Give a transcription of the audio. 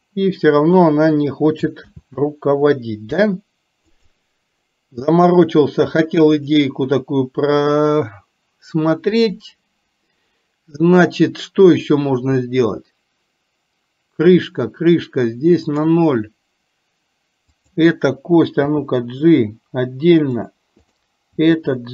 И все равно она не хочет руководить, да? Заморочился, хотел идейку такую просмотреть. Значит, что еще можно сделать? Крышка. Здесь на 0. Это кость, а ну-ка, G отдельно. Это G.